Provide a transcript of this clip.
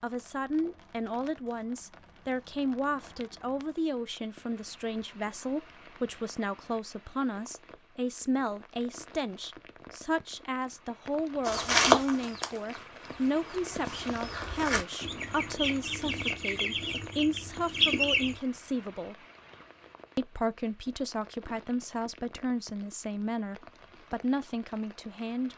Of a sudden, and all at once, there came wafted over the ocean from the strange vessel, which was now close upon us, a smell, a stench, such as the whole world has no name for, no conception of, hellish, utterly suffocating, insufferable, inconceivable. Parker and Peters occupied themselves by turns in the same manner, but nothing coming to hand,